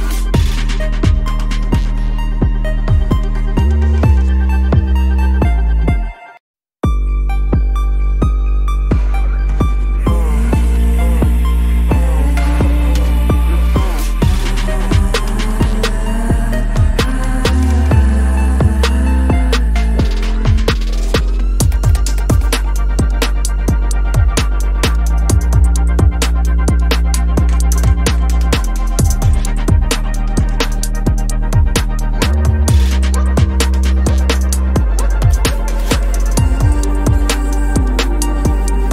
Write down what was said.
(no speech)